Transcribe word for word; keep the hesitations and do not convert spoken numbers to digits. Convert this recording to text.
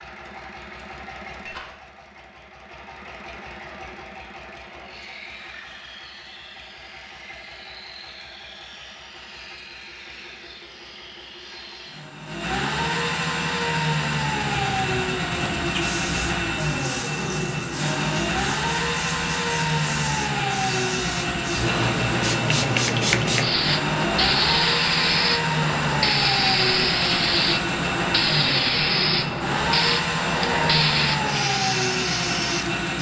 (no speech)